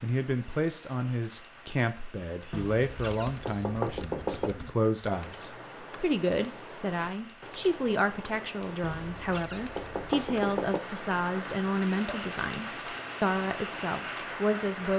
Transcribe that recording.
When he had been placed on his camp bed, he lay for a long time motionless, with closed eyes. "Pretty good," said I. "Chiefly architectural drawings, however. Details of facades and ornamental designs. Zara itself was as